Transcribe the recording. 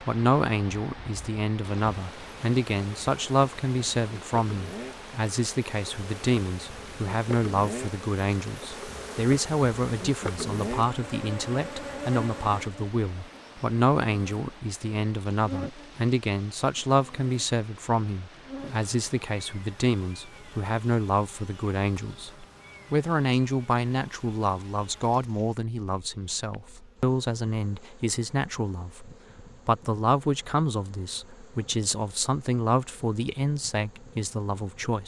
But no angel is the end of another, and again such love can be severed from him, as is the case with the demons, who have no love for the good angels. There is however a difference on the part of the intellect and on the part of the will. But no angel is the end of another, and again such love can be severed from him, as is the case with the demons, who have no love for the good angels. Whether an angel by natural love loves God more than he loves himself, wills as an end is his natural love, but the love which comes of this, which is of something loved for the end's sake, is the love of choice.